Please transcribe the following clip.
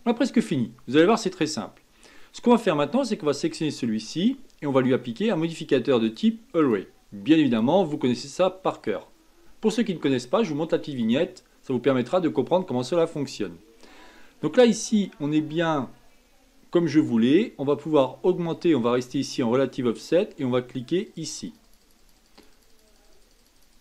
On a presque fini. Vous allez voir, c'est très simple. Ce qu'on va faire maintenant, c'est qu'on va sélectionner celui-ci et on va lui appliquer un modificateur de type Array. Bien évidemment, vous connaissez ça par cœur. Pour ceux qui ne connaissent pas, je vous montre la petite vignette. Ça vous permettra de comprendre comment cela fonctionne. Donc là, ici, on est bien comme je voulais. On va pouvoir augmenter, on va rester ici en Relative Offset et on va cliquer ici.